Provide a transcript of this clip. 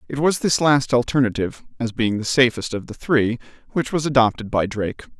It was this last alternative, as being the safest of the three, which was adopted by Drake.